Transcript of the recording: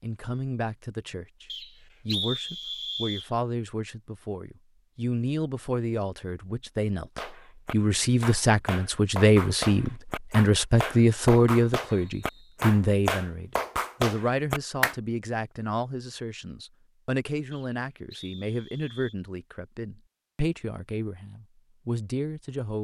in coming back to the church. You worship where your fathers worshipped before you. You kneel before the altar at which they knelt. You receive the sacraments which they received, and respect the authority of the clergy, whom they venerated. Though the writer has sought to be exact in all his assertions, an occasional inaccuracy may have inadvertently crept in. Patriarch Abraham was dear to Jehovah